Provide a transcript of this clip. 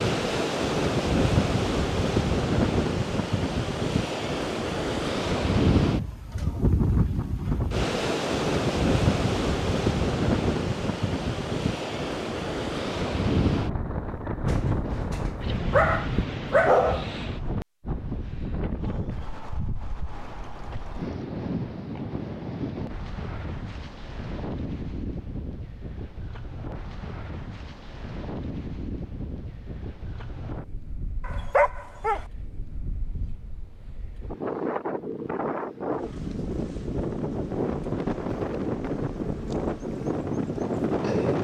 (no speech)